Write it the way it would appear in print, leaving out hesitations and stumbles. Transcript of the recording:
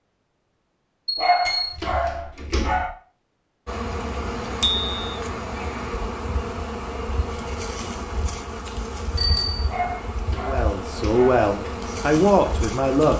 Well, so well. I walked with my love